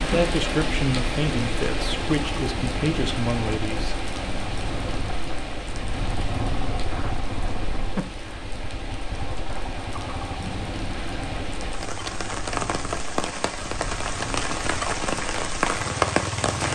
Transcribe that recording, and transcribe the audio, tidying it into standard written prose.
That description of fainting fits, which is contagious among ladies.